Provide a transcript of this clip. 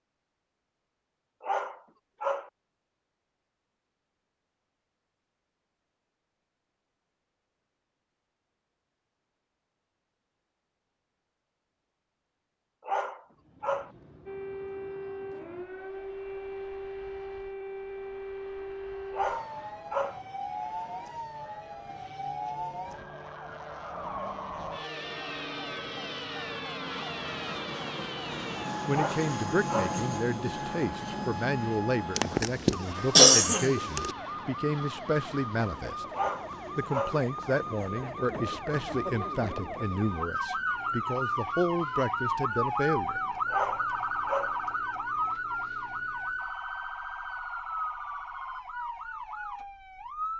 When it came to brickmaking, their distaste for manual labor in connection with book education became especially manifest. The complaints that morning were especially emphatic and numerous because the whole breakfast had been a failure.